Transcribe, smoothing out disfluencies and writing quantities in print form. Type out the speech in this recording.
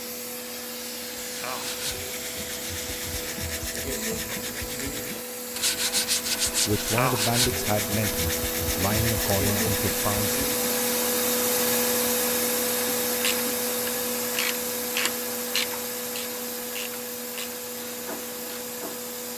Which one of the bandits had mentioned, lying in a corner and could pounce.